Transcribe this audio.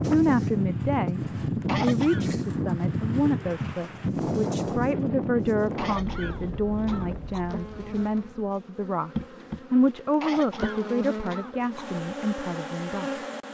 Soon after midday we reached the summit of one of those cliffs, which, bright with the verdure of palm trees, adorn like gems the tremendous walls of the rock, and which overlook the greater part of Gascony and part of Languedoc.